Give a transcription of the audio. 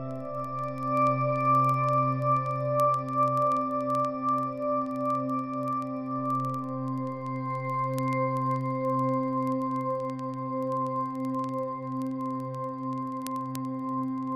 (no speech)